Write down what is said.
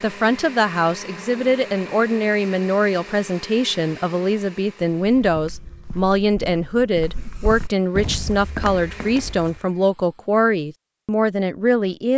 The front of the house exhibited an ordinary manorial presentation of Elizabethan windows, mullioned and hooded, worked in rich snuff-colored freestone from local quarries, more than it really